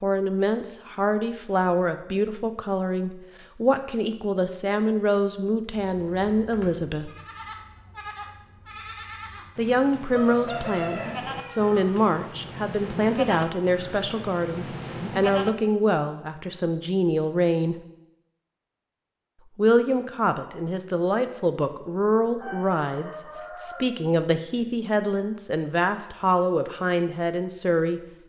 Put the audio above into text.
For an immense hardy flower of beautiful colouring, what can equal the salmon rose moutan Reine Elizabeth? The young primrose plants, sown in March, have been planted out in their special garden, and are looking well after some genial rain. William Cobbett, in his delightful book Rural Rides, speaking of the heathy headlands and vast hollow of Hindhead in Surrey,